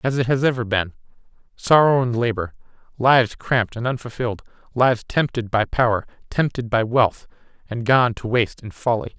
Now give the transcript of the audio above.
as it has ever been. Sorrow and labor, lives cramped and unfulfilled, lives tempted by power, tempted by wealth, and gone to waste and folly.